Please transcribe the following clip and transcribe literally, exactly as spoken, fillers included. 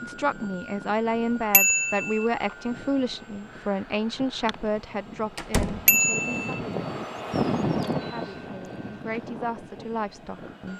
It struck me as I lay in bed that we were acting foolishly, for an ancient shepherd had dropped in and taken supper with us, a heavy fall and great disaster to livestock.